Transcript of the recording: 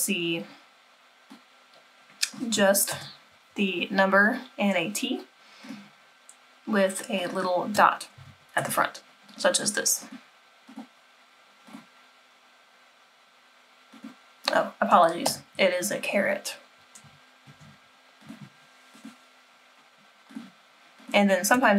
see just the number and a T with a little dot at the front, such as this. Oh, apologies. It is a caret. And then sometimes